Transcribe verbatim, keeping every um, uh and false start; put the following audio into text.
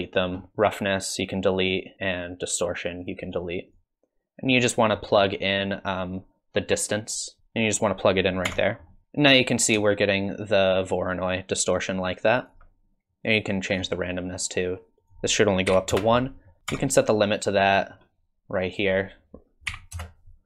them. Roughness you can delete, and distortion you can delete. And you just want to plug in um, the distance, and you just want to plug it in right there. And now you can see we're getting the Voronoi distortion like that. And you can change the randomness too. This should only go up to one. You can set the limit to that right here.